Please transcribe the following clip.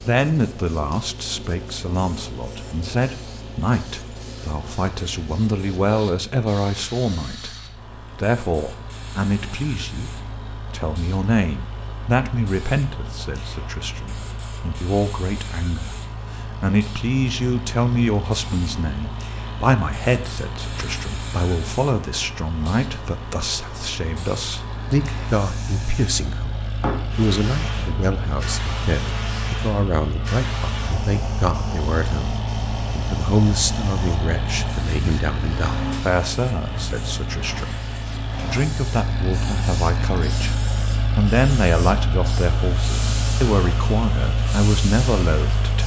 Then at the last spake Sir Launcelot, and said, Knight, thou fightest wonderly well as ever I saw knight. Therefore, an it please you, tell me your name. That me repenteth, said Sir Tristram, with your great anger. An it please you, tell me your husband's name. By my head, said Sir Tristram, I will follow this strong knight that thus hath shamed us. Meek Garth and Piercingham, who was a knight of the well house of Ken, to draw around the bright fire and thank God they were at home, and for the homeless starving wretch that lay him down and died. Fair sir, said Sir Tristram, to drink of that water have I courage. And then they alighted off their horses. They were required, I was never loath to